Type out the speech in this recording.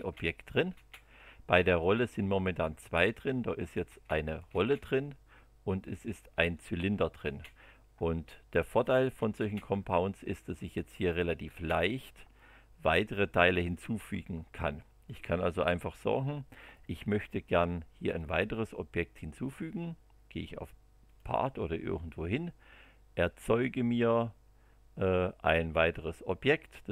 Objekt drin. Bei der Rolle sind momentan 2 drin. Da ist jetzt eine Rolle drin und es ist ein Zylinder drin. Und der Vorteil von solchen Compounds ist, dass ich jetzt hier relativ leicht weitere Teile hinzufügen kann. Ich kann also einfach sagen, ich möchte gern hier ein weiteres Objekt hinzufügen. Gehe ich auf Part oder irgendwo hin, erzeuge mir ein weiteres Objekt.